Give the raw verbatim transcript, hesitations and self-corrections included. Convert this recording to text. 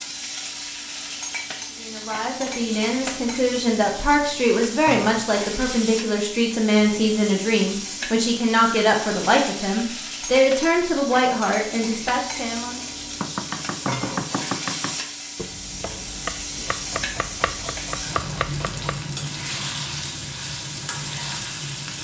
Dean arrived at the unanimous conclusion that Park Street was very much like the perpendicular streets a man sees in a dream, which he cannot get up for the life of him. They returned to the White Hart and dispatched him on...